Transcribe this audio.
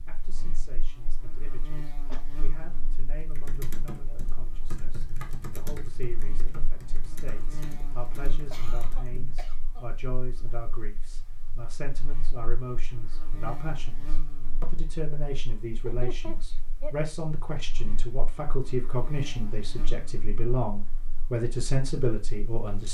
After sensations and images, we have, to name among the phenomena of consciousness, the whole series of affective states, our pleasures and our pains, our joys and our griefs, our sentiments, our emotions, and our passions. The proper determination of these relations rests on the question to what faculty of cognition they subjectively belong, whether to sensibility or understanding.